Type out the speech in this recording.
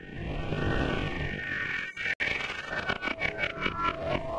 (no speech)